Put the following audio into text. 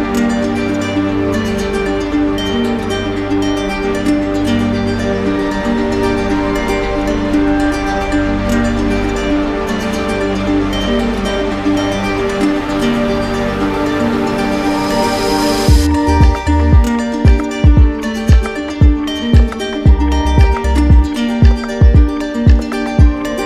(no speech)